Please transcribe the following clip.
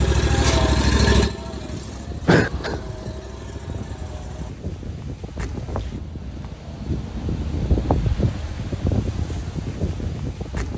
(no speech)